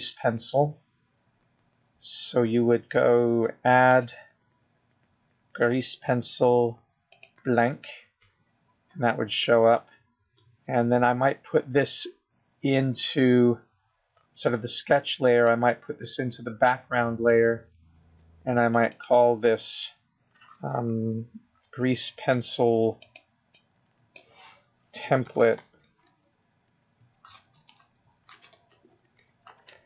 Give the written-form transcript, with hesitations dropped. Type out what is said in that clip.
pencil. So you would go add grease pencil blank, and that would show up. And then I might put this into, instead of the sketch layer, I might put this into the background layer, and I might call this grease pencil template.